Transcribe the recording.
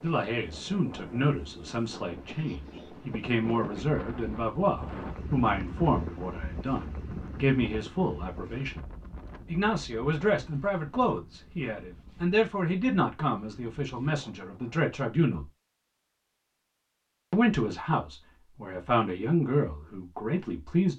De la Haye soon took notice of some slight change. He became more reserved, and Bavois, whom I informed of what I had done, gave me his full approbation. Ignacio was dressed in private clothes, he added, and therefore he did not come as the official messenger of the dread tribunal. I went to his house, where I found a young girl who greatly pleased